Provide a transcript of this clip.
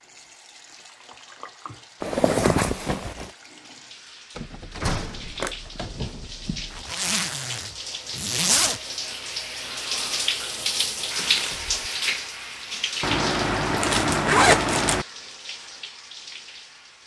(no speech)